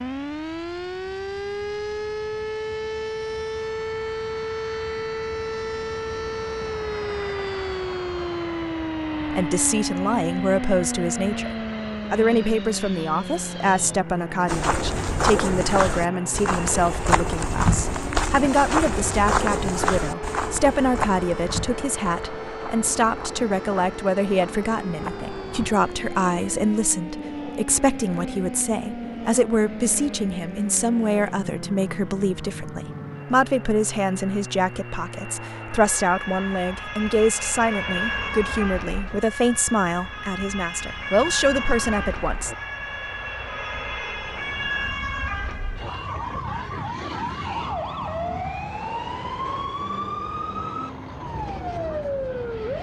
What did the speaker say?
And deceit and lying were opposed to his nature. "Are there any papers from the office?" asked Stepan Arkadyevich, taking the telegram and seating himself at the looking glass. Having got rid of the staff captain's widow, Stepan Arkadyevich took his hat and stopped to recollect whether he had forgotten anything. She dropped her eyes and listened, expecting what he would say, as it were beseeching him in some way or other to make her believe differently. Matvey put his hands in his jacket pockets, thrust out one leg, and gazed silently, good-humoredly, with a faint smile, at his master. "Well, show the person up at once."